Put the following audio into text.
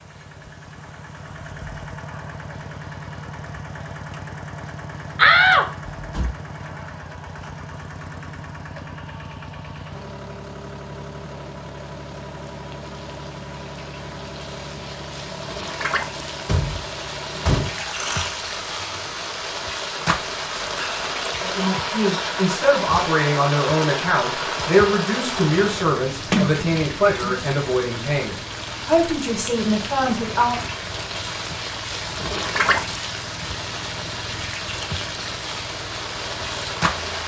Instead of operating on their own account, they are reduced to mere servants of attaining pleasure and avoiding pain. How could you save my friends without...